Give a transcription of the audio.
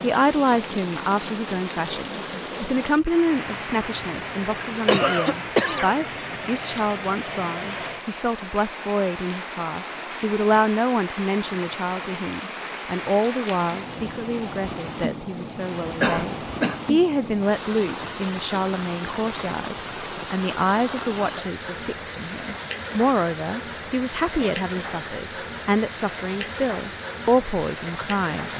He idolised him after his own fashion, with an accompaniment of snappishness and boxes on the ear, but, this child once gone, he felt a black void in his heart. He would allow no one to mention the child to him, and all the while secretly regretted that he was so well away. He had been let loose in the Charlemagne courtyard, and the eyes of the watchers were fixed on him. Moreover, he was happy at having suffered, and at suffering still, or pause and crying.